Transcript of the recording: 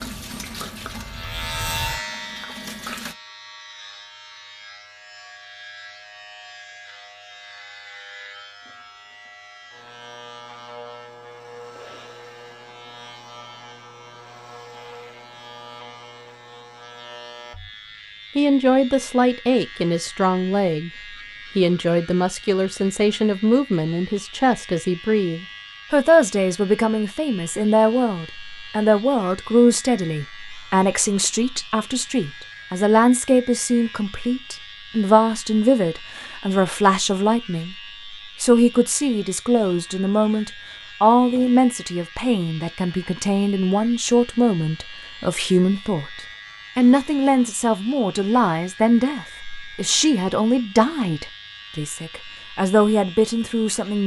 He enjoyed the slight ache in his strong leg. He enjoyed the muscular sensation of movement in his chest as he breathed. Her Thursdays were becoming famous in their world, and their world grew steadily, annexing street after street, as the landscape is seen complete and vast and vivid under a flash of lightning. So he could see disclosed in a moment all the immensity of pain that can be contained in one short moment of human thought. And nothing lends itself more to lies than death. If she had only died! Sick, as though he had bitten through something